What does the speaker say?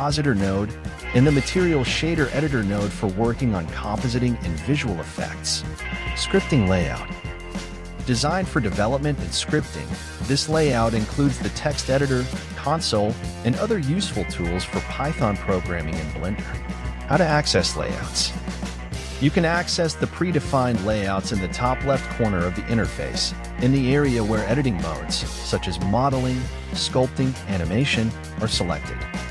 Compositor node, and the Material Shader Editor node for working on compositing and visual effects. Scripting layout. Designed for development and scripting, this layout includes the text editor, console, and other useful tools for Python programming in Blender. How to access layouts. You can access the predefined layouts in the top left corner of the interface, in the area where editing modes, such as modeling, sculpting, animation, are selected.